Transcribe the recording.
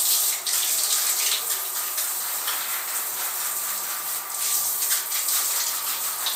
(no speech)